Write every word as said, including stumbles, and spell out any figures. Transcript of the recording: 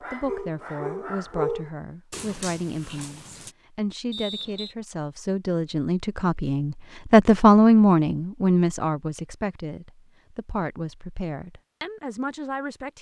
The book, therefore, was brought to her with writing implements, and she dedicated herself so diligently to copying that the following morning, when Miss Arbe was expected, the part was prepared. As much as I respect